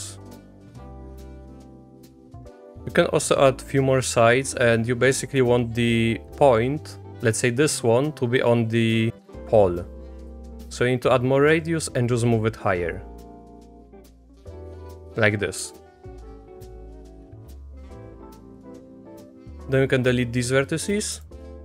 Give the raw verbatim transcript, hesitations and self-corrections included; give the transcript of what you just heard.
You can also add a few more sides, and you basically want the point, let's say this one, to be on the pole. So you need to add more radius and just move it higher. Like this. Then you can delete these vertices.